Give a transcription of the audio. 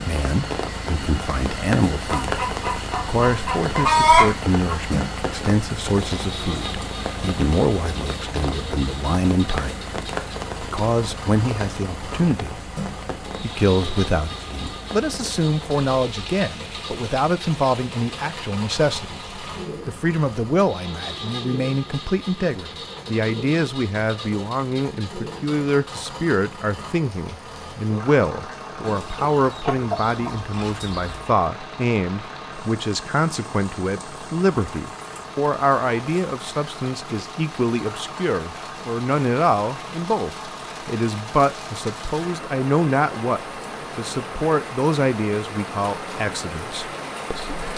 and we can find animal feed. Requires 4 hits of support and nourishment, extensive sources of food, even more widely extended than the lion and tiger, because when he has the opportunity, he kills without eating. Let us assume foreknowledge again, but without its involving any actual necessity. The freedom of the will, I imagine, will remain in complete integrity. The ideas we have belonging and peculiar to spirit are thinking, and will, or a power of putting body into motion by thought, and, which is consequent to it, liberty. For our idea of substance is equally obscure, or none at all, in both. It is but a supposed I know not what, to support those ideas we call accidents.